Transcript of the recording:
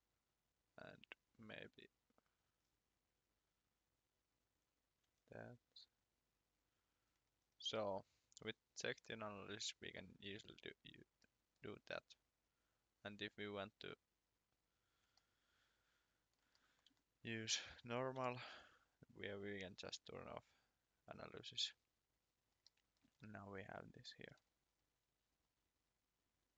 and maybe that. So with section analysis we can easily do that. And if we want to use normal, where we can just turn off analysis. Now we have this here.